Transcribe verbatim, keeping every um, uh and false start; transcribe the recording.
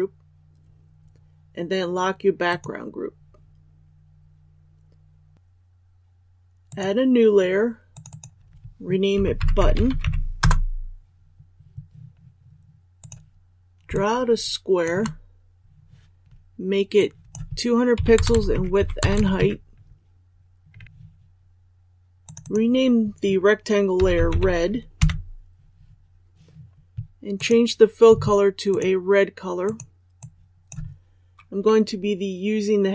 group, and then lock your background group. Add a new layer, rename it button. Draw out a square, make it two hundred pixels in width and height. Rename the rectangle layer red and change the fill color to a red color. I'm going to be the, using the